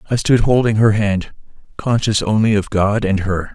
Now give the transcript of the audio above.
I stood holding her hand, conscious only of God and her.